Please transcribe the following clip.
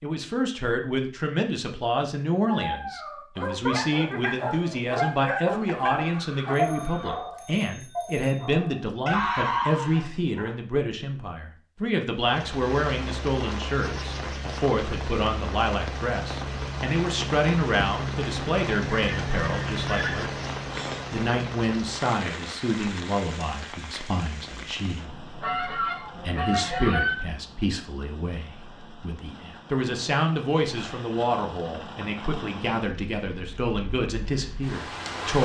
It was first heard with tremendous applause in New Orleans. It was received with enthusiasm by every audience in the Great Republic, and it had been the delight of every theater in the British Empire. 3 of the blacks were wearing the stolen shirts, a 4th had put on the lilac dress, and they were strutting around to display their brand apparel just like her. The night wind sighed a soothing lullaby through the spines of the tree, and his spirit passed peacefully away with the end. There was a sound of voices from the waterhole, and they quickly gathered together their stolen goods and disappeared.